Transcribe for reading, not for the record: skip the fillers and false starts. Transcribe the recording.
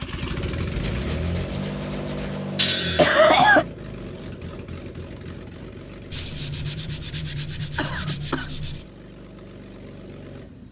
(no speech)